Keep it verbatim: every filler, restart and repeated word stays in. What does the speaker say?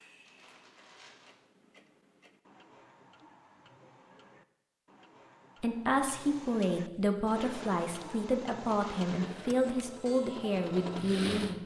And as he played, the butterflies flitted about him and filled his old hair with beauty.